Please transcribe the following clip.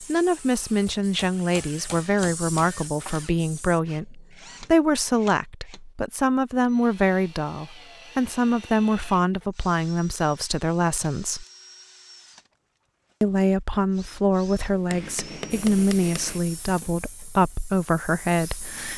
None of Miss Minchin's young ladies were very remarkable for being brilliant. They were select, but some of them were very dull, and some of them were fond of applying themselves to their lessons. She lay upon the floor with her legs ignominiously doubled up over her head,